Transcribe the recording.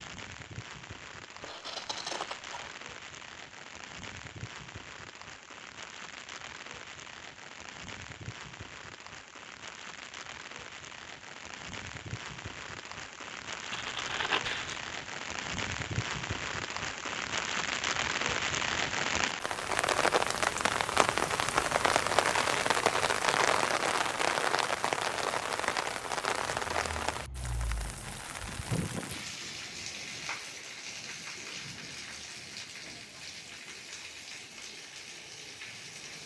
(no speech)